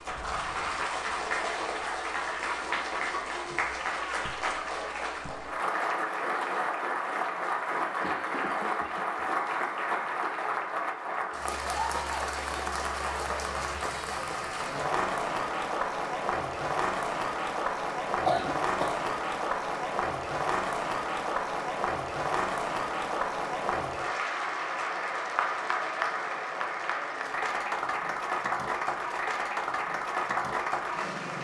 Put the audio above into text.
(no speech)